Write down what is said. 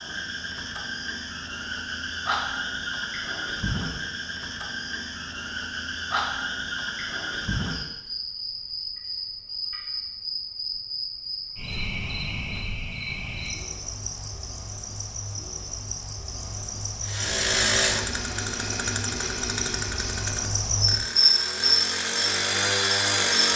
(no speech)